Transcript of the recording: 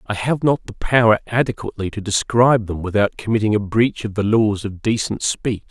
I have not the power adequately to describe them without committing a breach of the laws of decent speech.